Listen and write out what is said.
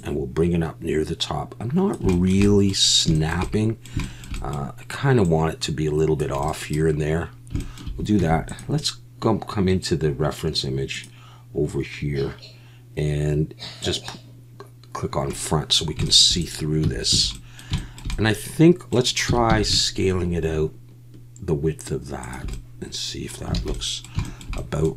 and we'll bring it up near the top. I'm not really snapping. I kind of want it to be a little bit off here and there. We'll do that. Let's come into the reference image over here and just click on front so we can see through this. And I think let's try scaling it out the width of that and see if that looks about